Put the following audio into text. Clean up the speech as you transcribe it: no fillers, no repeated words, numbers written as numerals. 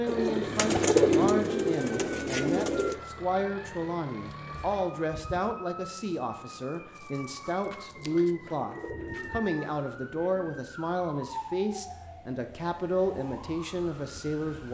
In front of a large inn, and met Squire Trelawney, all dressed out like a sea officer in stout blue cloth, coming out of the door with a smile on his face and a capital imitation of a sailor's